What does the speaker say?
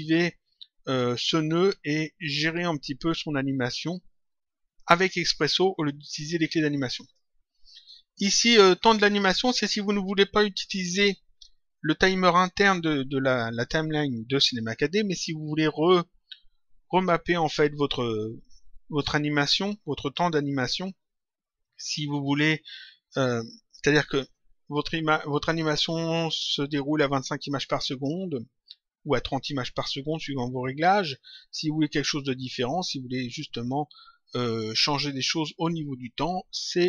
ce nœud et gérer un petit peu son animation avec Expresso au lieu d'utiliser les clés d'animation. Ici, temps de l'animation, c'est si vous ne voulez pas utiliser le timer interne de la timeline de Cinema 4D, mais si vous voulez remapper en fait votre animation, votre temps d'animation, si vous voulez, c'est-à-dire que votre animation se déroule à 25 images par seconde ou à 30 images par seconde suivant vos réglages. Si vous voulez quelque chose de différent, si vous voulez justement changer des choses au niveau du temps, c'est